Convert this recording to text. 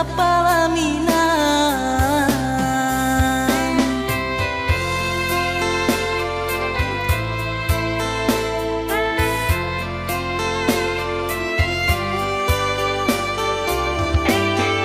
(no speech)